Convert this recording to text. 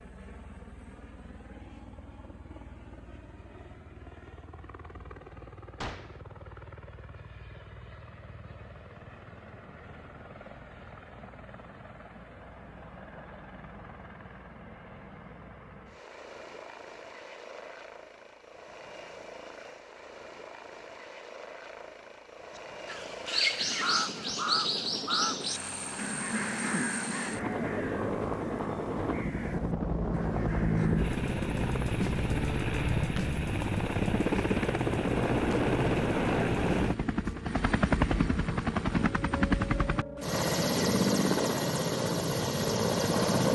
(no speech)